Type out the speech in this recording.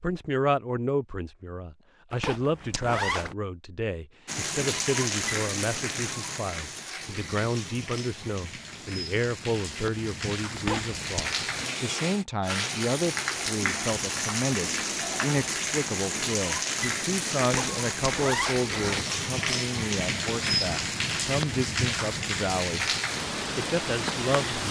Prince Murat or no Prince Murat, I should love to travel that road today instead of sitting before a Massachusetts fire with the ground deep under snow and the air full of 30 or 40 degrees of frost. At the same time, the other three felt a tremendous, inexplicable thrill. His 2 sons and a couple of soldiers accompanying me on horseback some distance up the valley. Except as love